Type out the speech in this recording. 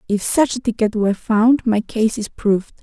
If such a ticket were found, my case is proved.